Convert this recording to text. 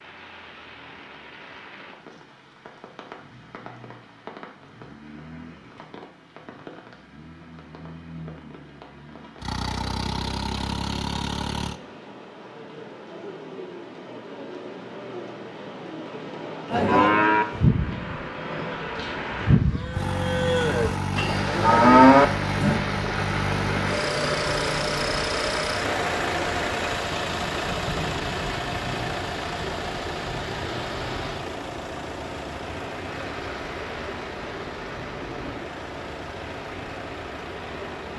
(no speech)